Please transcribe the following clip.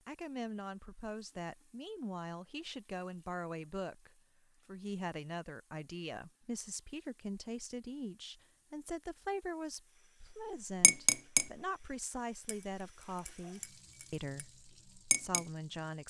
Agamemnon proposed that, meanwhile, he should go and borrow a book, for he had another idea. Mrs. Peterkin tasted each, and said the flavor was pleasant, but not precisely that of coffee. Later, Solomon John